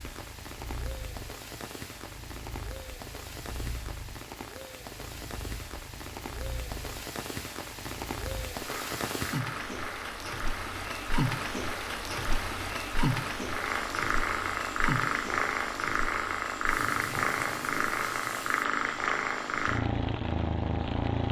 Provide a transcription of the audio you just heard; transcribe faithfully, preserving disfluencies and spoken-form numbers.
(no speech)